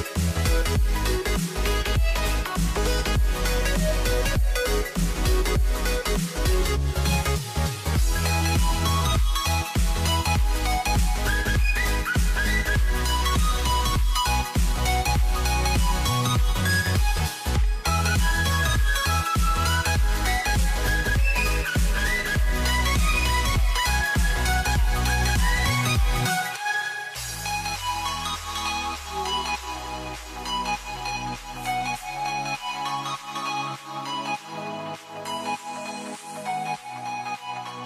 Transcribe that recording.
(no speech)